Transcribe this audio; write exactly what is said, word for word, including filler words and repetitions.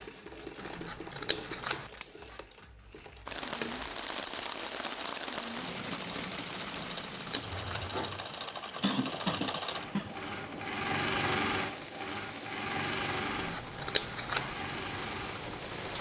(no speech)